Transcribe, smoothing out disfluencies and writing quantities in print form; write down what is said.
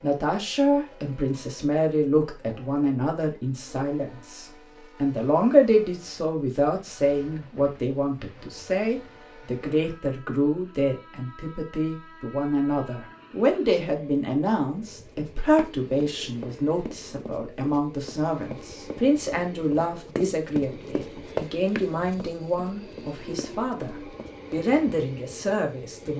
Natasha and Princess Mary looked at one another in silence, and the longer they did so without saying what they wanted to say, the greater grew their antipathy to one another. When they had been announced, a perturbation was noticeable among the servants. Prince Andrew laughed disagreeably, again reminding one of his father. "We're rendering a service to